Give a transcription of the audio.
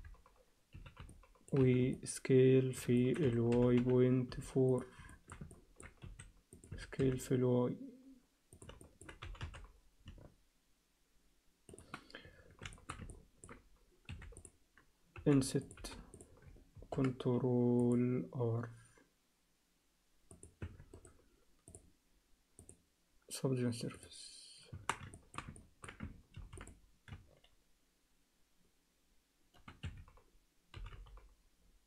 وسكيل في الواي 0.4 سكيل في الواي. انست كنترول ار سبجن سيرفيس.